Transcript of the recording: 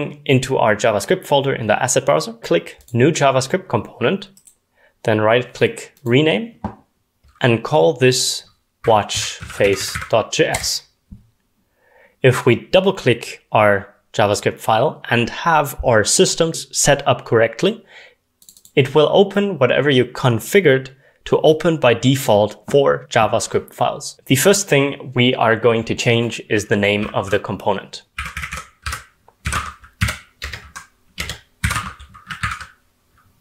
into our JavaScript folder in the asset browser, click New JavaScript Component, then right-click Rename, and call this watchface.js. If we double-click our JavaScript file and have our systems set up correctly, it will open whatever you configured to open by default for JavaScript files. The first thing we are going to change is the name of the component.